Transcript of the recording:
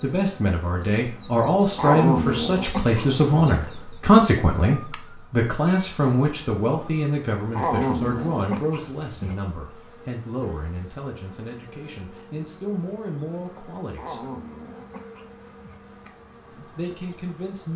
The best men of our day are all striving for such places of honor. Consequently, the class from which the wealthy and the government officials are drawn grows less in number, and lower in intelligence and education, and still more in moral qualities. They can convince